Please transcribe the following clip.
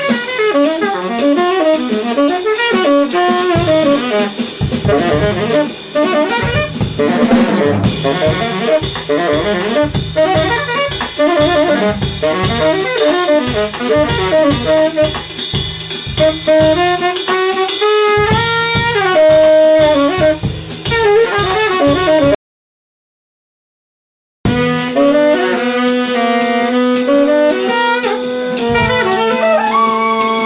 (no speech)